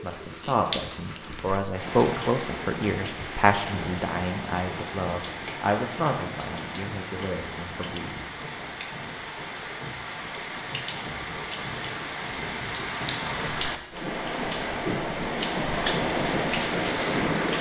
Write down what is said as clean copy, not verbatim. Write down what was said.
must have sobbed, I think, for as I spoke close at her ears, with passionately dying eyes of love, I was startled by an irregularity in her breathing.